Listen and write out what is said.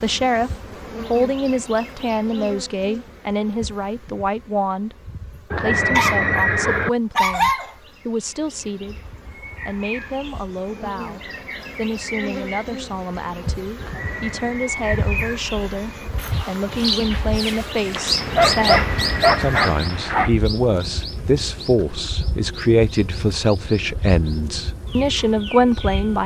The sheriff, holding in his left hand the nosegay and in his right the white wand, placed himself opposite Gwynplaine, who was still seated, and made him a low bow. Then, assuming another solemn attitude, he turned his head over his shoulder, and looking Gwynplaine in the face, said, "Sometimes, even worse, this force is created for selfish ends." Definition of Gwynplaine by